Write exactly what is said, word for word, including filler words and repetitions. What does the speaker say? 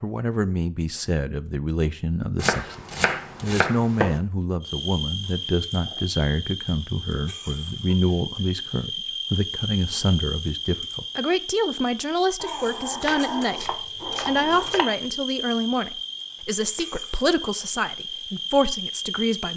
For whatever may be said of the relation of the sexes, there is no man who loves a woman that does not desire to come to her for the renewal of his courage, for the cutting asunder of his difficulties. A great deal of my journalistic work is done at night, and I often write until the early morning. Is a secret political society, enforcing its decrees by